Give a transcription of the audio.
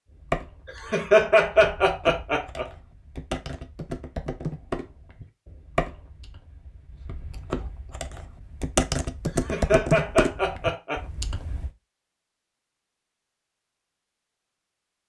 (no speech)